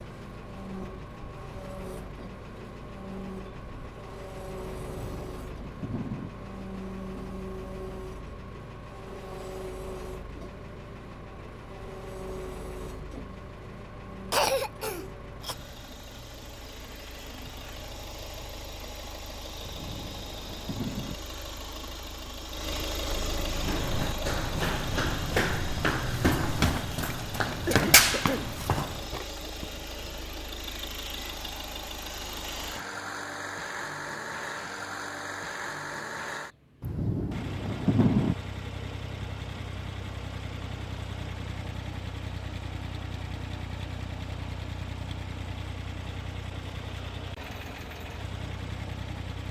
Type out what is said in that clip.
(no speech)